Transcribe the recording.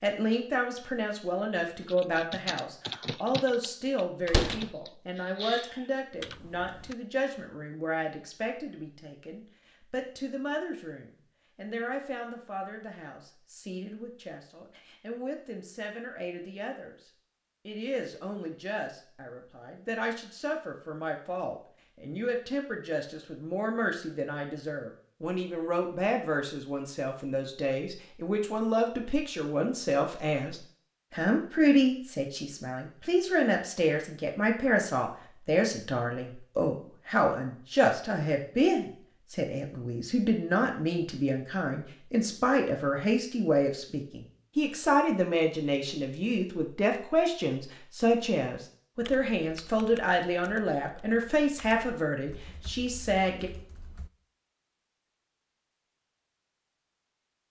At length I was pronounced well enough to go about the house, although still very feeble, and I was conducted, not to the judgment room where I had expected to be taken, but to the mother's room. And there I found the father of the house, seated with Chastel, and with them 7 or 8 of the others. "It is only just," I replied, "that I should suffer for my fault, and you have tempered justice with more mercy than I deserve." One even wrote bad verses oneself in those days, in which one loved to picture oneself as— "Come, Prudy," said she, smiling, "please run upstairs and get my parasol. There's a darling." "Oh, how unjust I have been," said Aunt Louise, who did not mean to be unkind, in spite of her hasty way of speaking. He excited the imagination of youth with deft questions, such as— with her hands folded idly on her lap and her face half averted, she sat